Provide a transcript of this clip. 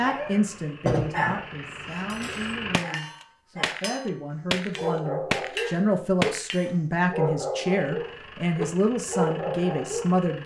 That instant, Billy tapped with sound in the wind, so everyone heard the blunder. General Phillips straightened back in his chair, and his little son gave a smothered